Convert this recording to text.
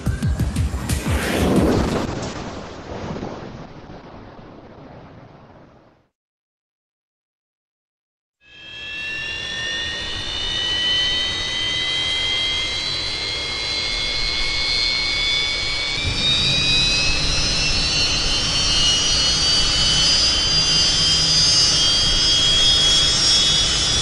(no speech)